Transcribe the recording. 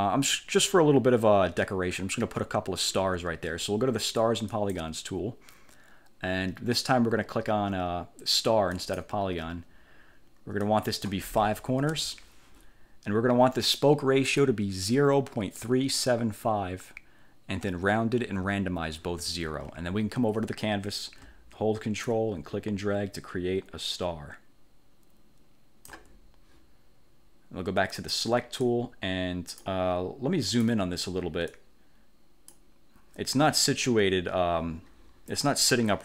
Just for a little bit of decoration, I'm just going to put a couple of stars right there. So we'll go to the Stars and Polygons tool. And this time we're going to click on star instead of polygon. We're going to want this to be 5 corners. And we're going to want the spoke ratio to be 0.375. And then rounded and randomized both 0. And then we can come over to the canvas, hold Control, and click and drag to create a star. We'll go back to the Select tool, and let me zoom in on this a little bit. It's not situated, it's not sitting up